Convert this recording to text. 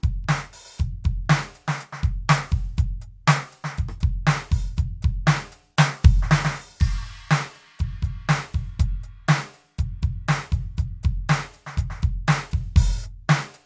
(no speech)